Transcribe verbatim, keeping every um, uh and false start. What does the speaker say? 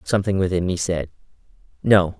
Something within me said, "No,